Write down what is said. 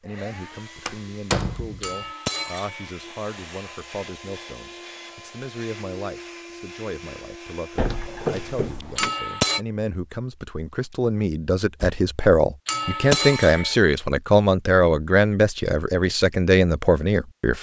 Any man who comes between me and that cruel girl, she's as hard as one of her father's millstones. It's the misery of my life, it's the joy of my life, to love her. I tell you, young sir, any man who comes between Cristel and me does it at his peril. You can't think I am serious when I call Montero a gran bestia every second day in the Porvenir.